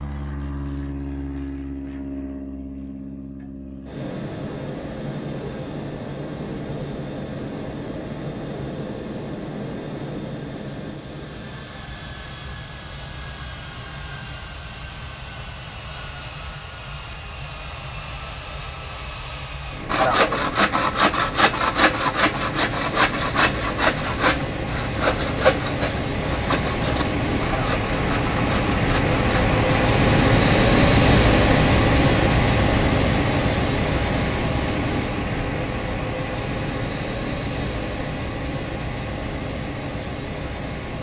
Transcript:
(no speech)